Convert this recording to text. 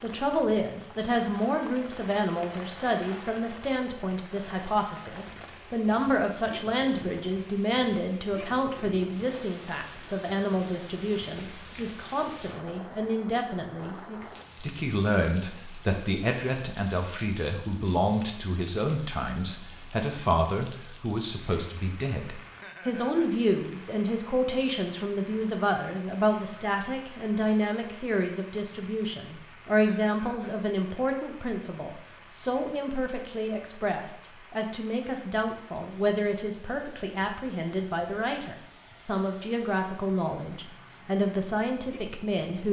The trouble is that as more groups of animals are studied from the standpoint of this hypothesis, the number of such land bridges demanded to account for the existing facts of animal distribution is constantly and indefinitely exceeded. Dickey learned that the Edred and Elfrida who belonged to his own times had a father who was supposed to be dead. His own views and his quotations from the views of others about the static and dynamic theories of distribution are examples of an important principle so imperfectly expressed as to make us doubtful whether it is perfectly apprehended by the writer. Some of geographical knowledge and of the scientific men who